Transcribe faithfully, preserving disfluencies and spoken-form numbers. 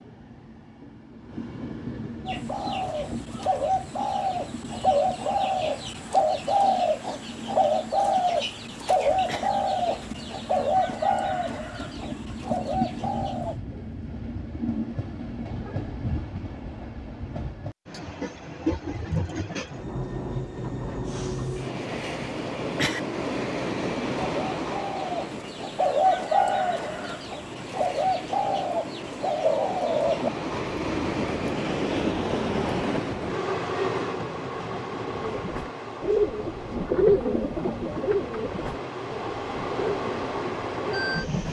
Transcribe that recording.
(no speech)